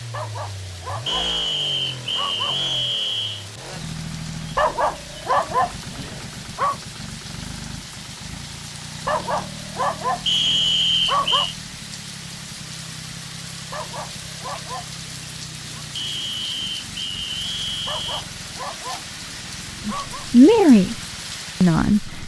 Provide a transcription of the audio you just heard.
Mary!